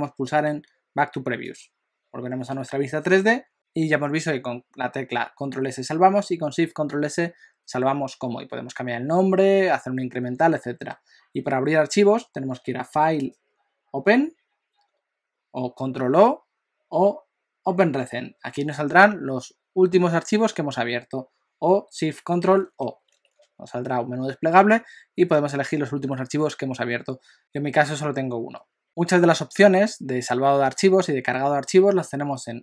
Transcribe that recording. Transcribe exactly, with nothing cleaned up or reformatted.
Vamos a pulsar en Back to Previous. Volveremos a nuestra vista tres D y ya hemos visto que con la tecla control ese salvamos y con Shift control ese salvamos como y podemos cambiar el nombre, hacer un incremental, etcétera. Y para abrir archivos tenemos que ir a File, Open o control O o Open Recent. Aquí nos saldrán los últimos archivos que hemos abierto o Shift control O. Nos saldrá un menú desplegable y podemos elegir los últimos archivos que hemos abierto. Yo en mi caso solo tengo uno. Muchas de las opciones de salvado de archivos y de cargado de archivos las tenemos en